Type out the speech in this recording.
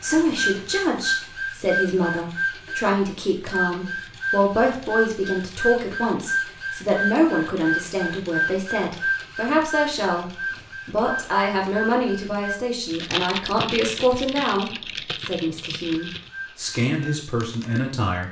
So I should judge, said his mother, trying to keep calm, while both boys began to talk at once, so that no one could understand a word they said. Perhaps I shall, but I have no money to buy a station, and I can't be a squatter now, said Mr. Hume. Scanned his person and attire,